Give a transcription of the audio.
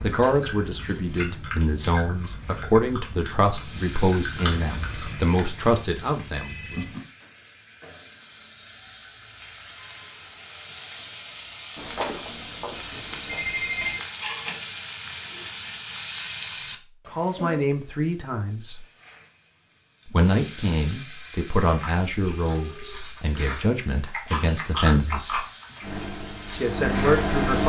the guards were distributed in the zones according to the trust reposed in them. The most trusted of them calls my name 3 times. When night came, they put on azure robes and gave judgment against offenders. She has sent word through her